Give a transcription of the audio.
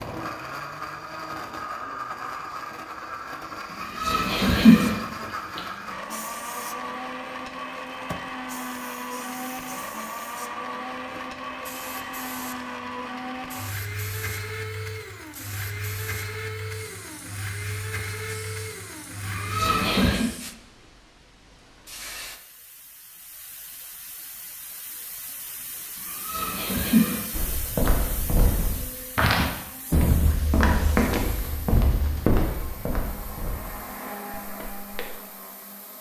(no speech)